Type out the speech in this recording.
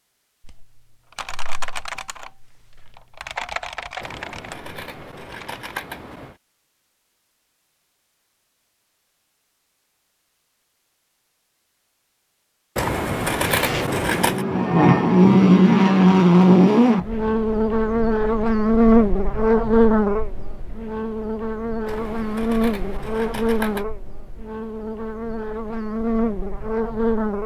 (no speech)